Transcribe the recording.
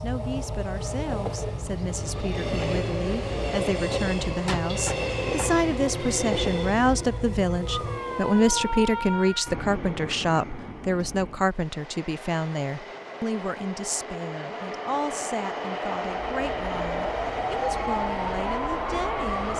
"No geese but ourselves," said Mrs. Peterkin wittily, as they returned to the house. The sight of this procession roused up the village, but when Mr. Peterkin reached the carpenter's shop, there was no carpenter to be found there. They were in despair, and all sat and thought a great while. It was growing late in the day, and